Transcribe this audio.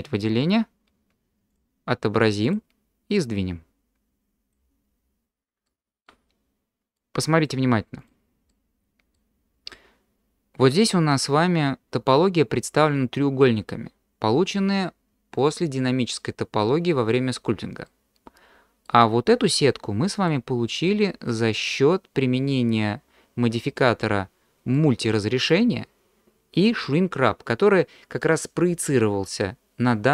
выделение, отобразим и сдвинем. Посмотрите внимательно. Вот здесь у нас с вами топология представлена треугольниками, полученные после динамической топологии во время скульптинга. А вот эту сетку мы с вами получили за счет применения модификатора мультиразрешения и shrink wrap, который как раз проецировался на данный